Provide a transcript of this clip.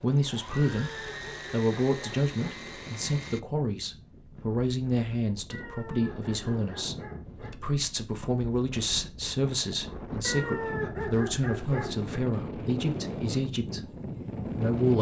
When this was proven, they were brought to judgment and sent to the quarries for raising their hands to the property of His Holiness. But the priests are performing religious services in secret for the return of health to the Pharaoh. Egypt is Egypt. No war